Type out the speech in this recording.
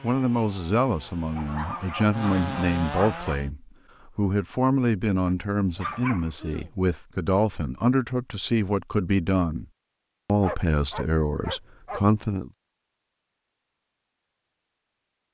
one of the most zealous among them, a gentleman named Bulkeley, who had formerly been on terms of intimacy with Godolphin, undertook to see what could be done. All past errors, confidently